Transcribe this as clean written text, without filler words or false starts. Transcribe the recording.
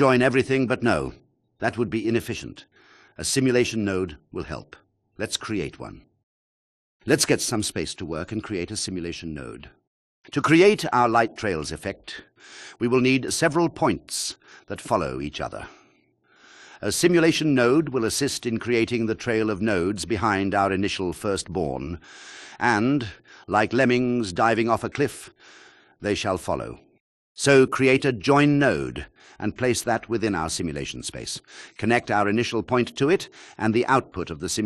Join everything, but no. That would be inefficient. A simulation node will help. Let's create one. Let's get some space to work and create a simulation node. To create our light trails effect, we will need several points that follow each other. A simulation node will assist in creating the trail of nodes behind our initial firstborn, and, like lemmings diving off a cliff, they shall follow. So create a join node and place that within our simulation space. Connect our initial point to it and the output of the simulation